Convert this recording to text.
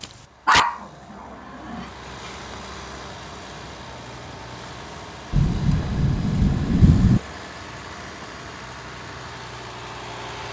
(no speech)